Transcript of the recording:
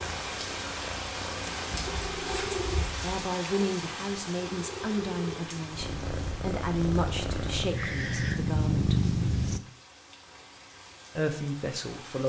thereby winning the housemaiden's undying adoration and adding much to the shapeliness of the garment. Earthy vessel full of